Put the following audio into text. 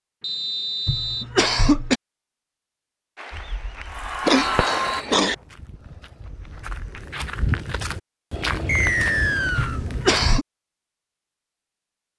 (no speech)